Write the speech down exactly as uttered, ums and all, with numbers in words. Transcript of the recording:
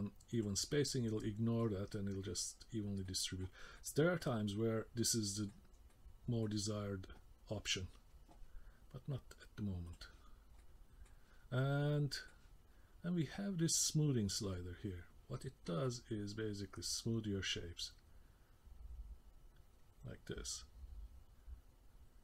even spacing, it'll ignore that and it'll just evenly distribute. So there are times where this is the more desired option, but not at the moment. And and we have this smoothing slider here. What it does is basically smooth your shapes like this.